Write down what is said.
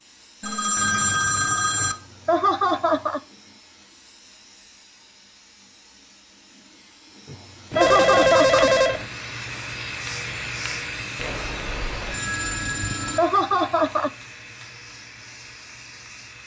(no speech)